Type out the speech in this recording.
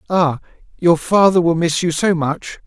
Ah, your father will miss you so much.